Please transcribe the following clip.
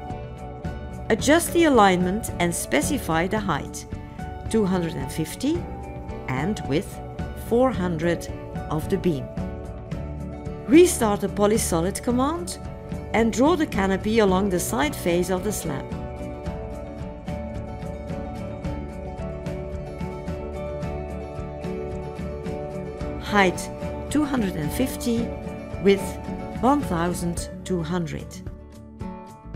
Adjust the alignment and specify the height, 250, and width, 400 of the beam. Restart the PolySolid command and draw the canopy along the side face of the slab. Height 250, width 1200.